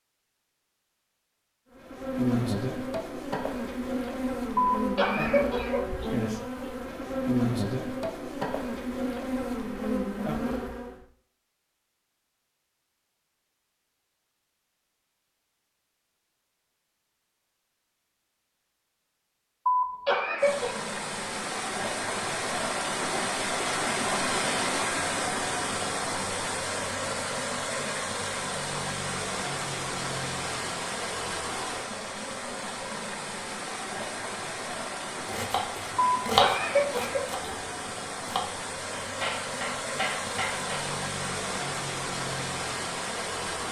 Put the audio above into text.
(no speech)